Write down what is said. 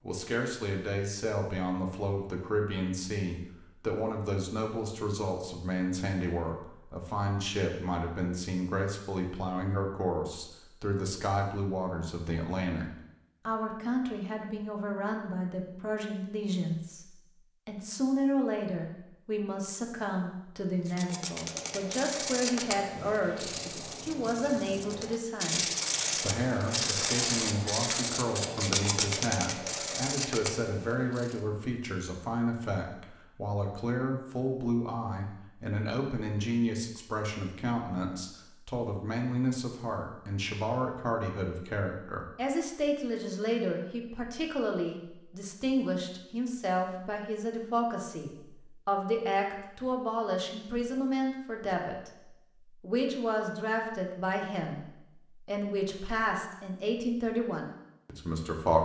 With scarcely a day's sail beyond the flow of the Caribbean Sea, that one of those noblest results of man's handiwork, a fine ship, might have been seen gracefully plowing her course through the sky-blue waters of the Atlantic. Our country had been overrun by the Prussian legions, and sooner or later we must succumb to the inevitable. But just where he had erred, he was unable to decide. The hair, escaping in glossy curls from beneath his hat, added to a set of very regular features a fine effect, while a clear, full blue eye and an open, ingenious expression of countenance told of manliness of heart and chivalric hardihood of character. As a state legislator, he particularly distinguished himself by his advocacy of the act to abolish imprisonment for debt, which was drafted by him and which passed in 1831. It's Mr. Faulkner.